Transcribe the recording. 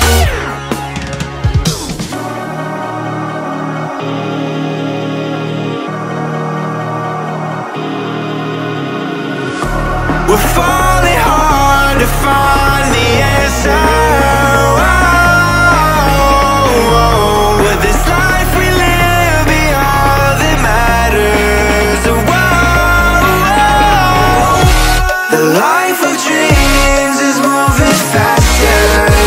We're falling hard to find the answer. Will this life we live be all that matters? The life of dreams is moving faster.